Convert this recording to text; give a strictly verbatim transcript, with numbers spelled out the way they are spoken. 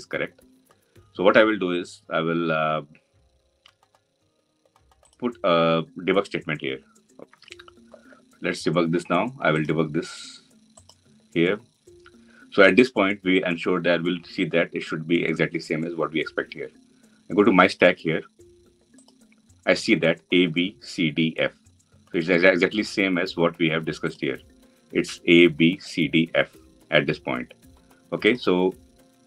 correct. So what I will do is I will uh, put a debug statement here. Let's debug this now. I will debug this here. So at this point, we ensure that we'll see that it should be exactly same as what we expect here. I go to my stack here. I see that A, B, C, D, F. So it's exactly same as what we have discussed here. It's A, B, C, D, F at this point. Okay, so